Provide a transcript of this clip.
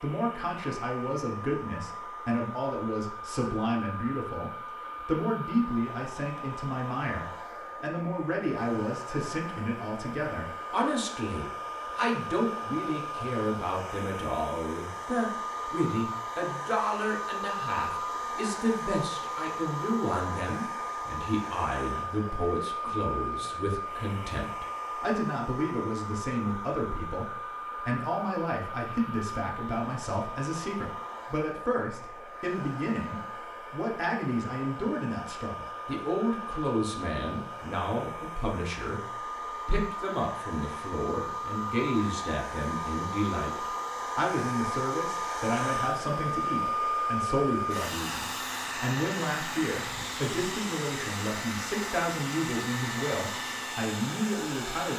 the more conscious I was of goodness and of all that was sublime and beautiful, the more deeply I sank into my mire, and the more ready I was to sink in it altogether. Honestly, I don't really care about them at all. Really, $1.50 is the best I can do on them. And he eyed the poet's clothes with contempt. I did not believe it was the same with other people, and all my life I hid this fact about myself as a secret. But at first, in the beginning, what agonies I endured in that struggle. The old clothes man, now a publisher, picked them up from the floor and gazed at them in delight. I was in the service that I might have something to eat, and solely for that reason. And when last year, a distant relation left me 6,000 rubles in his will, I immediately retired